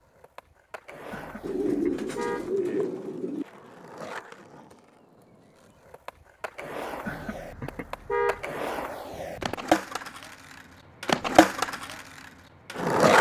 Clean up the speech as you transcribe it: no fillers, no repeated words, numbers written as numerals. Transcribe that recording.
(no speech)